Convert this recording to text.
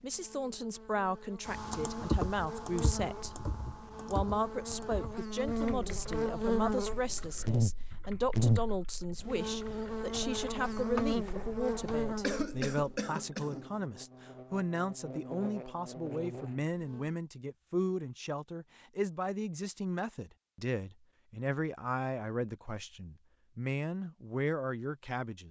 Mrs. Thornton's brow contracted and her mouth grew set, while Margaret spoke with gentle modesty of her mother's restlessness and Dr. Donaldson's wish that she should have the relief of a waterbed. They developed classical economists who announced that the only possible way for men and women to get food and shelter is by the existing method. In every eye I read the question, "Man, where are your cabbages?"